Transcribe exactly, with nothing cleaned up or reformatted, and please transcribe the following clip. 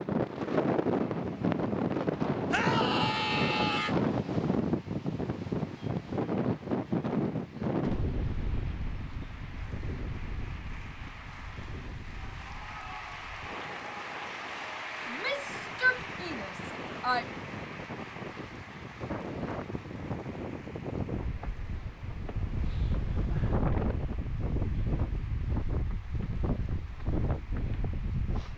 mister Penis, I...